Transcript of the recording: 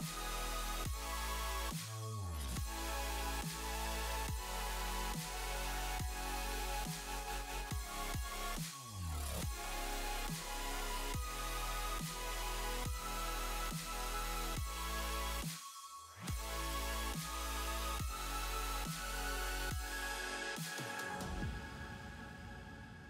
(no speech)